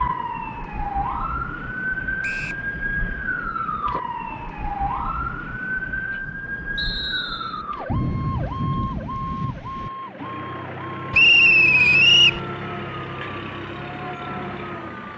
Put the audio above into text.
(no speech)